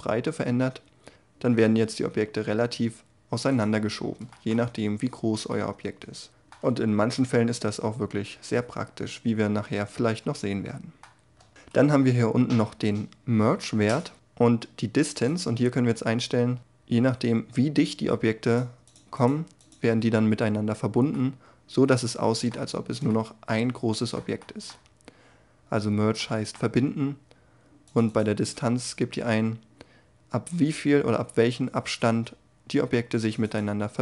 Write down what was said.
Breite verändert, dann werden jetzt die Objekte relativ auseinandergeschoben, je nachdem wie groß euer Objekt ist. Und in manchen Fällen ist das auch wirklich sehr praktisch, wie wir nachher vielleicht noch sehen werden. Dann haben wir hier unten noch den Merge-Wert und die Distance, und hier können wir jetzt einstellen, je nachdem wie dicht die Objekte kommen, werden die dann miteinander verbunden, so dass es aussieht, als ob es nur noch ein großes Objekt ist. Also Merge heißt verbinden und bei der Distanz gebt ihr ein, ab wie viel oder ab welchem Abstand die Objekte sich miteinander verbinden.